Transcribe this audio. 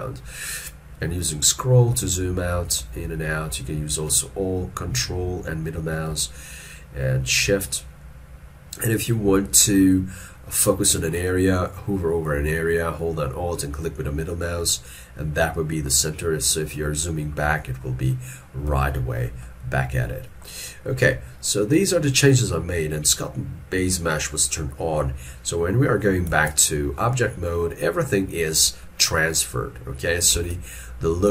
And using scroll to zoom out, in and out. You can use also Alt, Control, and middle mouse, and Shift. And if you want to focus on an area, hover over an area, hold on Alt and click with the middle mouse, and that would be the center. So if you're zooming back, it will be right away back at it. Okay, so these are the changes I made, and Sculpt Base Mesh was turned on. So when we are going back to object mode, everything is transferred. Okay, so the